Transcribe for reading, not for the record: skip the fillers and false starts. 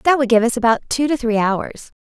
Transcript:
That would give us about 2 to 3 hours.